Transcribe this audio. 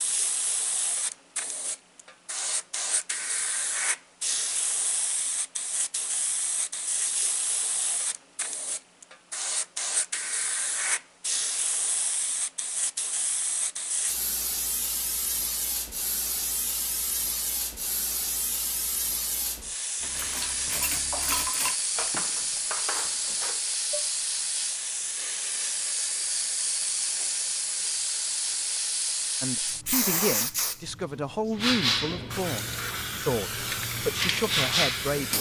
and, peeping in, discovered a whole room full of corn. Thought, but she shook her head bravely.